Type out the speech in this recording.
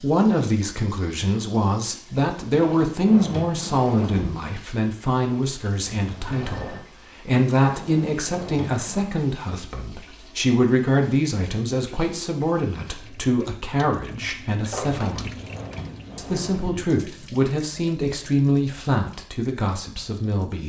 One of these conclusions was that there were things more solid in life than fine whiskers and title, and that in accepting a second husband she would regard these items as quite subordinate to a carriage and a settlement. The simple truth would have seemed extremely flat to the gossips of Milby.